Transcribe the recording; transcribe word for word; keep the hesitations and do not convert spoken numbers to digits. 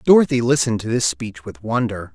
Dorothy listened to this speech with wonder.